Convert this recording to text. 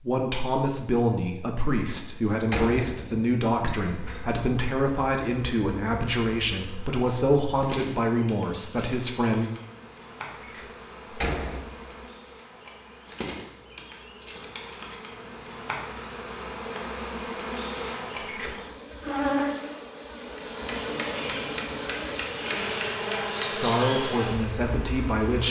One Thomas Bilney, a priest who had embraced the new doctrine, had been terrified into an abjuration, but was so haunted by remorse that his friend sorrow for the necessity by which